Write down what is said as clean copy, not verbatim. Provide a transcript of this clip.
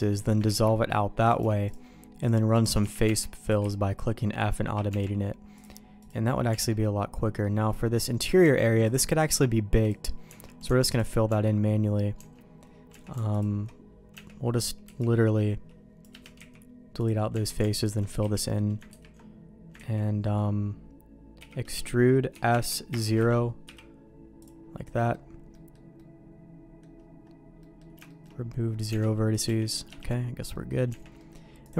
then dissolve it out that way, and then run some face fills by clicking F and automating it. And that would actually be a lot quicker. Now for this interior area, this could actually be baked. So we're just going to fill that in manually. We'll just literally delete out those faces, then fill this in. And extrude S0 like that. Removed 0 vertices. Okay, I guess we're good.